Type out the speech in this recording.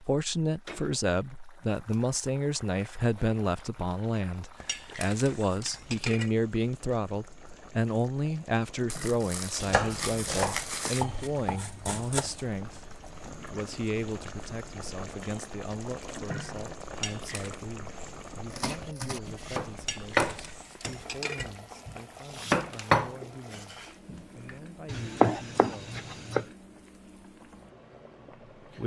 Fortunate for Zeb that the Mustanger's knife had been left upon land. As it was, he came near being throttled, and only after throwing aside his rifle and employing all his strength was he able to protect himself against the unlooked-for assault outside the lead. He could not endure the presence of neighbors whose cold hands they found him on more humane, and known by you as Miss Rose.